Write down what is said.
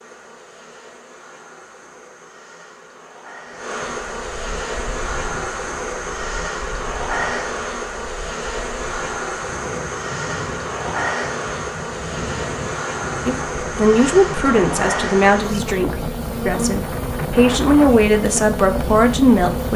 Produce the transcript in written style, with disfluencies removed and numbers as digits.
Unusual prudence as to the amount of his drink, Dresser patiently awaited the supper of porridge and milk